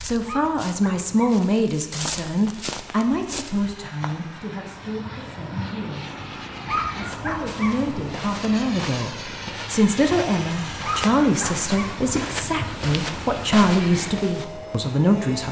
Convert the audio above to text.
So far as my small maid is concerned, I might suppose time to have stood for 7 years. As far as noted half an hour ago, since little Emma, Charlie's sister, is exactly what Charlie used to be. Of the notary's house.